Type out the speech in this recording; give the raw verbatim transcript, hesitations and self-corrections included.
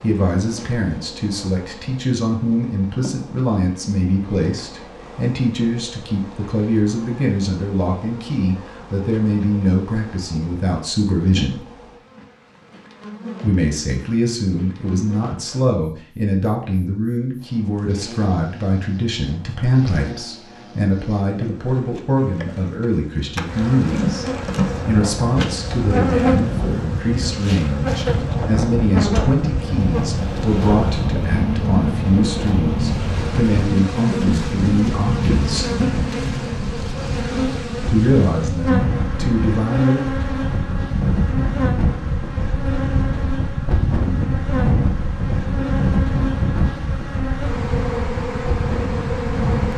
He advises parents to select teachers on whom implicit reliance may be placed, and teachers to keep the claviers of beginners under lock and key, that there may be no practicing without supervision. We may safely assume it was not slow in adopting the rude keyboard ascribed by tradition to panpipes and applied to the portable organ of early Christian communities, in response to the demand for increased range. As many as twenty keys were brought to act upon a few strings, commanding often three octaves. To realize them, to divide